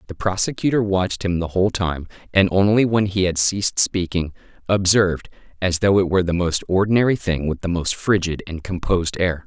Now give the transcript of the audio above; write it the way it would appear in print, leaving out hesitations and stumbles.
The prosecutor watched him the whole time, and only when he had ceased speaking, observed, as though it were the most ordinary thing with the most frigid and composed air,